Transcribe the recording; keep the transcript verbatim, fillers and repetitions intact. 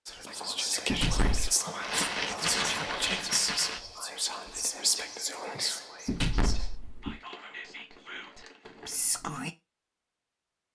Biscuit.